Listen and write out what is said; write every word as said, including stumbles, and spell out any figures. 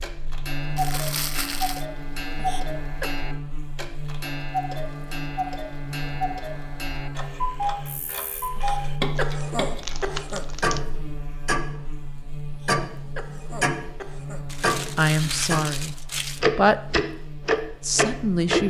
I am sorry. But suddenly she